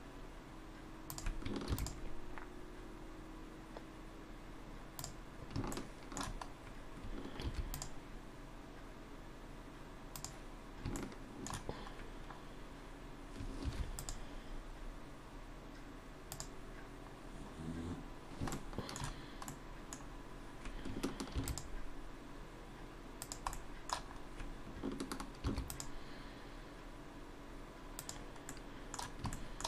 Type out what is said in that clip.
(no speech)